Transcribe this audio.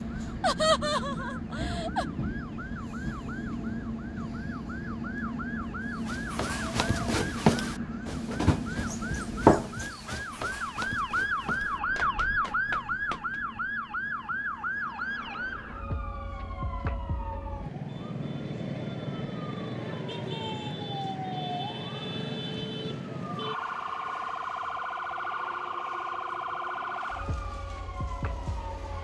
(no speech)